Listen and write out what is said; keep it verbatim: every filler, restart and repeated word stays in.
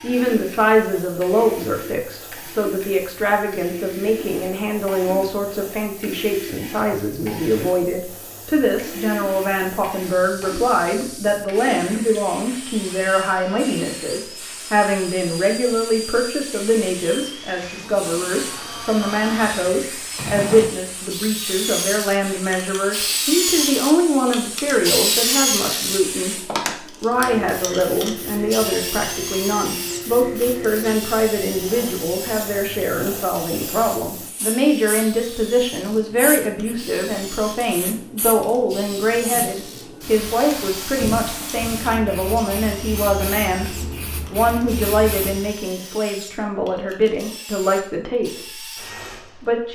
Even the sizes of the loaves are fixed, so that the extravagance of making and handling all sorts of fancy shapes and sizes may be avoided. To this, General Van Poffenburgh replied that the land belonged to their high mightinesses, having been regularly purchased of the natives as discoverers from the Manhattoes, as witnessed the breaches of their land measurers. Wheat is the only one of the cereals that has much gluten. Rye has a little, and the others practically none. Both bakers and private individuals have their share in solving the problem. The major in disposition was very abusive and profane, though old and gray-headed. His wife was pretty much the same kind of a woman as he was a man, one who delighted in making slaves tremble at her bidding, to like the taste. But